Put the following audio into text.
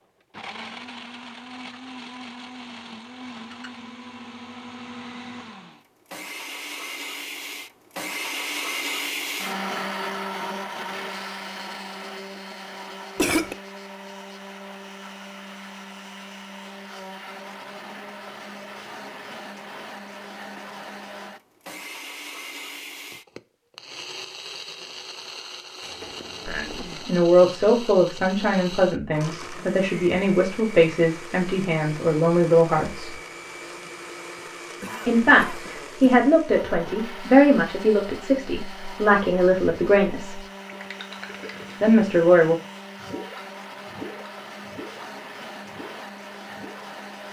In a world so full of sunshine and pleasant things, that there should be any wistful faces, empty hands, or lonely little hearts. In fact, he had looked at 20 very much as he looked at 60, lacking a little of the greyness. Then Mr. Lawyer will